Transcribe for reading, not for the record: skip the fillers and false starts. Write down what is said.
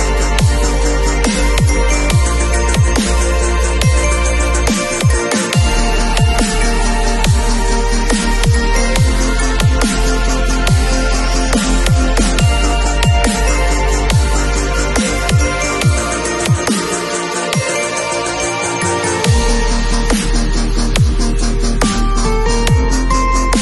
(no speech)